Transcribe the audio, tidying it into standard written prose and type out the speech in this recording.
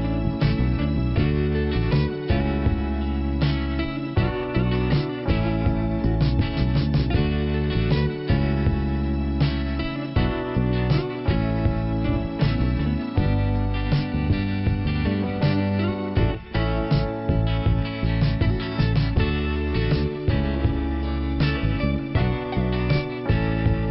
(no speech)